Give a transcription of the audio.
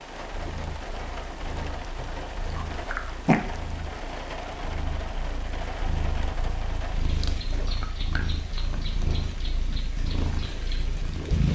(no speech)